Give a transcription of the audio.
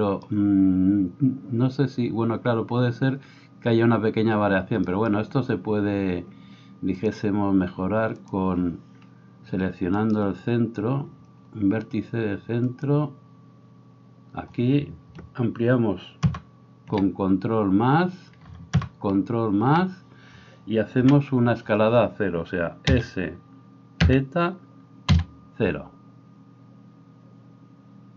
Pero no sé si, bueno, claro, puede ser que haya una pequeña variación, pero bueno, esto se puede, dijésemos, mejorar con seleccionando el centro, un vértice de centro. Aquí ampliamos con control más, y hacemos una escalada a 0, o sea, S, Z, 0.